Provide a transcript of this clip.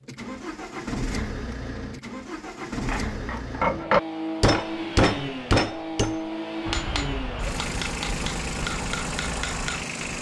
(no speech)